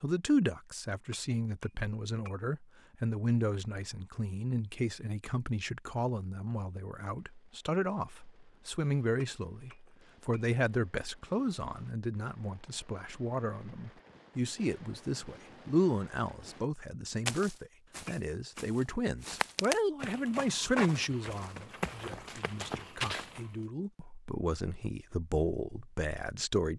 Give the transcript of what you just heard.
So the two ducks, after seeing that the pen was in order and the windows nice and clean in case any company should call on them while they were out, started off, swimming very slowly, for they had their best clothes on and did not want to splash water on them. You see, it was this way. Lulu and Alice both had the same birthday. That is, they were twins. "Well, I haven't my swimming shoes on," objected Mr. Cock-a-Doodle. But wasn't he the bold, bad storyteller?